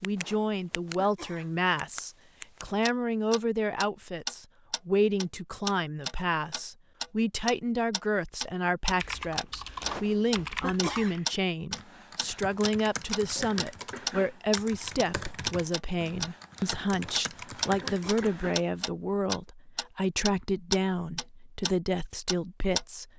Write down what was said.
We joined the weltering mass, clambering over their outfits, waiting to climb the pass. We tightened our girths and our pack straps. We linked on the human chain, struggling up to the summit where every step was a pain. Hunch, like the vertebrae of the world, I tracked it down to the death-stilled pits.